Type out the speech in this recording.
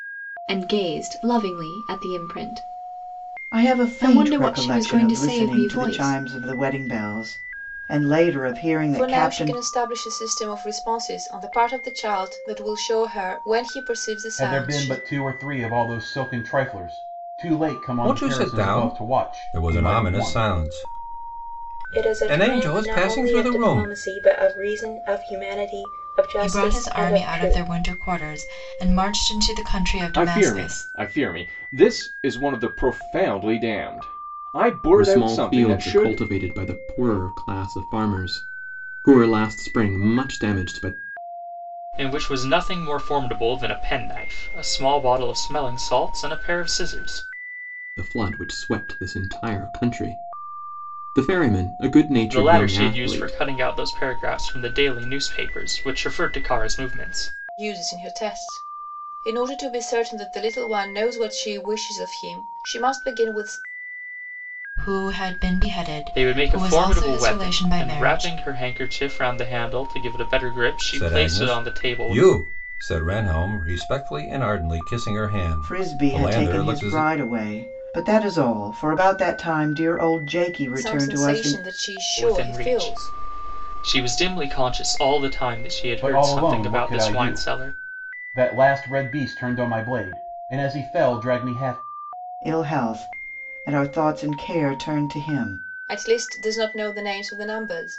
and gazed lovingly at the imprint. I have a faint recollection of listening to the chimes of the wedding bells, and later of hearing that For now she can establish a system of responses on the part of the child that will show her when he perceives the sound. Had there been but 2 or 3 of all those silken triflers, too late come on the terraces above to watch. There was an ominous silence. It is an angel is passing through the room. But of reason, of humanity, of justice. He brought his army out of their winter quarters and marched into the country of Damascus. I fear me. This is one of the profoundly damned. I bored out something that should... The small fields are cultivated by the poorer class of farmers, who were last spring much damaged by... In which was nothing more formidable than a penknife, a small bottle of smelling salts, and a pair of scissors. The flood which swept this entire country. The ferryman, a good-natured young athlete. The latter she had used for cutting out those paragraphs from the daily newspapers which referred to Kara's movements. Uses in her tests. In order to be certain that the little one knows what she wishes of him, she must begin with who had been beheaded. They would make a formidable weapon, and wrapping her handkerchief round the handle to give it a better grip, she placed it on the table. You, said Ranhelm, respectfully and ardently kissing her hand. Frisbee had taken his bride away. But that is all, for about that time dear old Jakey returned to us that she's sure within reach. She was dimly conscious all the time that she had heard something about this wine cellar. That last red beast turned on my blade, and as he fell dragged me half ill health, and our thoughts and care turned to him. At least does not know the names of the numbers.